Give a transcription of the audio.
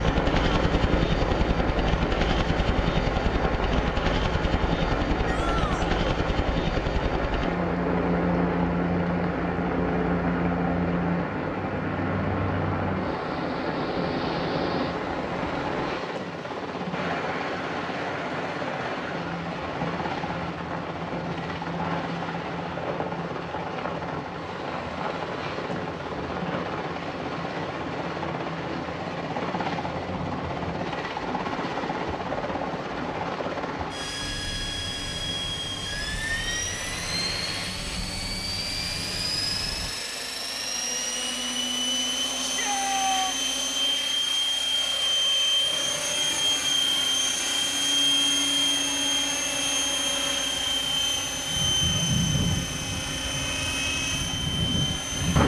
(no speech)